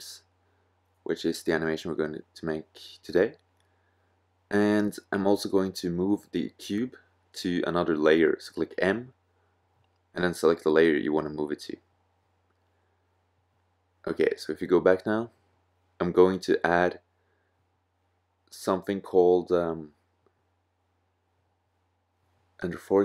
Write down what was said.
ellipse, which is the animation we're going to make today. And I'm also going to move the cube to another layer. So click M and then select the layer you want to move it to. Okay, so if you go back now, I'm going to add something called under